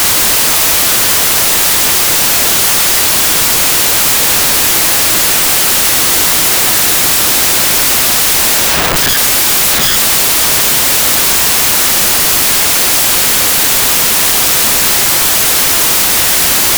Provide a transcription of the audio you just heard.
(no speech)